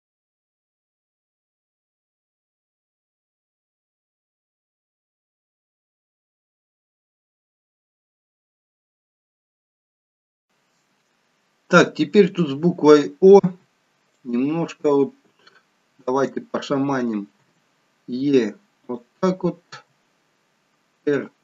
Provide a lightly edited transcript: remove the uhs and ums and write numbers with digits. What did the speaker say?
Так, теперь тут с буквой О немножко вот давайте пошаманим. Е вот так вот. Р